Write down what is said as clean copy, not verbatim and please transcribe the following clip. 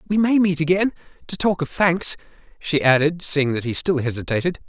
We may meet again, to talk of thanks," she added, seeing that he still hesitated.